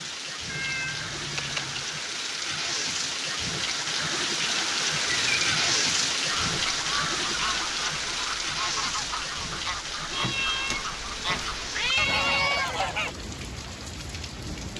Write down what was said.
(no speech)